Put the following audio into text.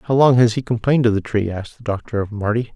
"How long has he complained of the tree?" asked the doctor of Marty.